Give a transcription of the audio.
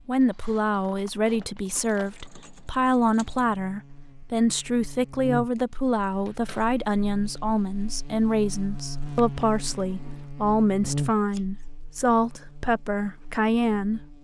When the pulao is ready to be served, pile on a platter, then strew thickly over the pulao the fried onions, almonds, and raisins, of parsley, all minced fine, salt, pepper, cayenne,